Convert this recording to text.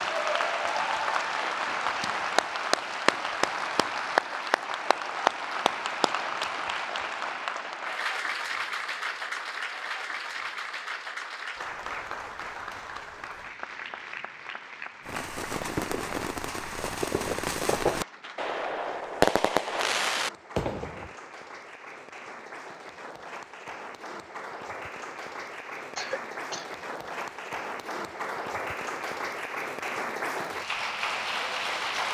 (no speech)